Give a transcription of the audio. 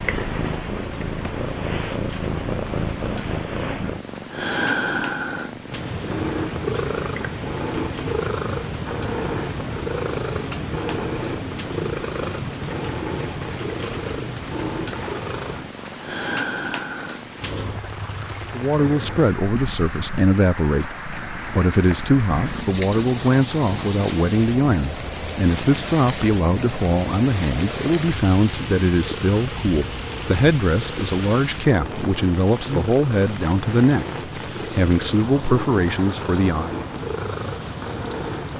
The water will spread over the surface and evaporate. But if it is too hot, the water will glance off without wetting the iron. And if this drop be allowed to fall on the hand, it will be found that it is still cool. The headdress is a large cap which envelops the whole head down to the neck, having suitable perforations for the eye.